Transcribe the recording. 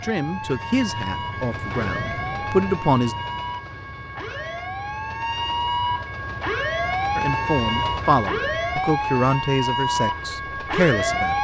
Trim took his hat off the ground, put it upon his and Fawn followed, Cocurantes of her sex, careless about it.